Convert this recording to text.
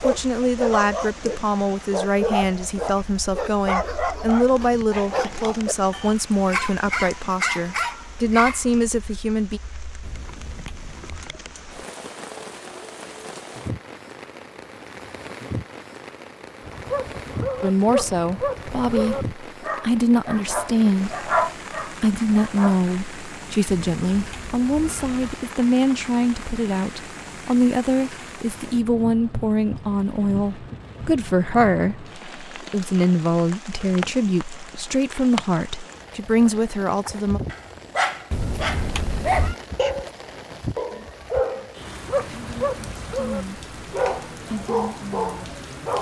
Fortunately, the lad gripped the pommel with his right hand as he felt himself going, and little by little he pulled himself once more to an upright posture. It did not seem as if a human being... Even more so. Bobby, I did not understand. I did not know, she said gently. On one side is the man trying to put it out. On the other is the evil one pouring on oil. Good for her. It was an involuntary tribute, straight from the heart. She brings with her all to the